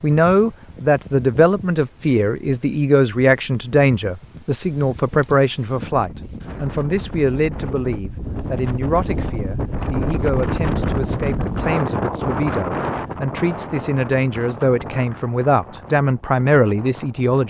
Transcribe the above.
We know that the development of fear is the ego's reaction to danger, the signal for preparation for flight, and from this we are led to believe that in neurotic fear, the ego attempts to escape the claims of its libido and treats this inner danger as though it came from without. Examine primarily this etiology.